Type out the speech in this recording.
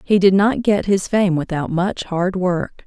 He did not get his fame without much hard work.